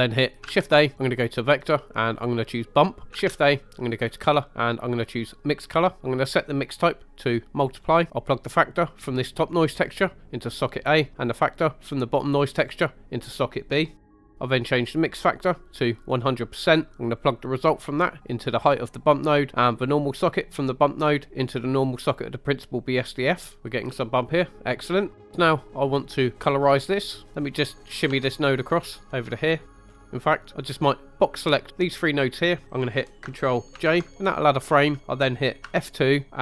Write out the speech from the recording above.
Then hit Shift A, I'm going to go to Vector, and I'm going to choose Bump. Shift A, I'm going to go to Color, and I'm going to choose Mix Color. I'm going to set the mix type to Multiply. I'll plug the factor from this top noise texture into socket A, and the factor from the bottom noise texture into socket B. I'll then change the mix factor to 100%. I'm going to plug the result from that into the height of the bump node, and the normal socket from the bump node into the normal socket of the principal BSDF. We're getting some bump here. Excellent. Now I want to colorize this. Let me just shimmy this node across over to here. In fact, I just might box select these 3 nodes here. I'm going to hit Control J, and that'll add a frame. I'll then hit F2